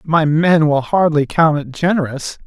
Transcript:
My men will hardly count it generous.